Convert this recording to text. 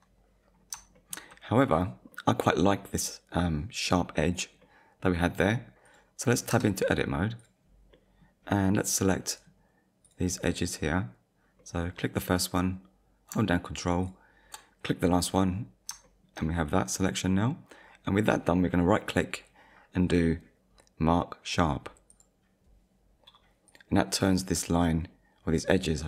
However, I quite like this sharp edge that we had there. So let's tab into edit mode and let's select these edges here. So click the first one, hold down Control, click the last one, and we have that selection now. And with that done, we're going to right click and do Mark Sharp. And that turns this line or these edges